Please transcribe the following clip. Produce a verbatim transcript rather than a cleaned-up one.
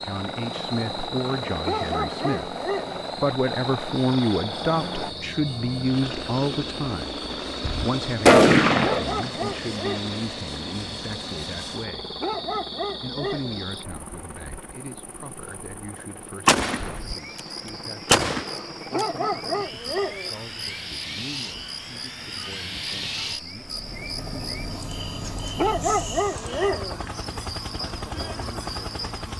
John H. Smith or John Henry Smith, but whatever form you adopt should be used all the time. Once having it should be maintained in exactly that way. In opening your account with a bank, it is proper that you should first establish